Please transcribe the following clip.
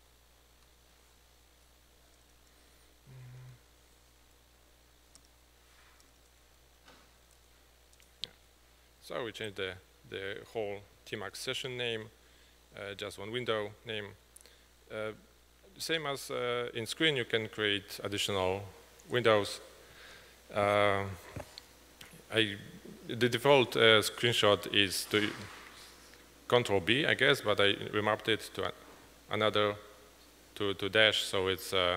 So we change the whole Tmax session name, just one window name. Same as in screen, you can create additional windows. The default screenshot is to Ctrl-B, I guess, but I remapped it to another to dash, so it's